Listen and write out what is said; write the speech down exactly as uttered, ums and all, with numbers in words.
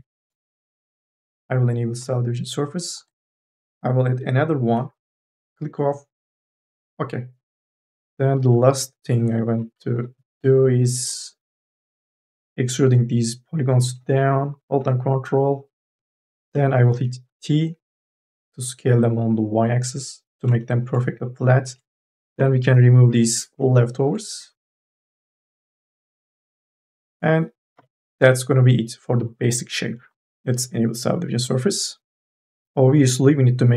I will enable Style Division Surface. I will add another one. Click off. Okay. Then the last thing I want to do is extruding these polygons down, Alt and Control. Then I will hit T to scale them on the y-axis to make them perfectly flat. Then we can remove these leftovers. And that's going to be it for the basic shape. Let's enable Style Division Surface. Obviously, we need to make